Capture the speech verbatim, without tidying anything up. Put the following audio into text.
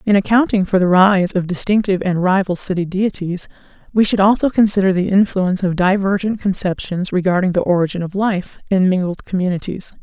In accounting for the rise of distinctive and rival city deities, we should also consider the influence of divergent conceptions regarding the origin of life in mingled communities.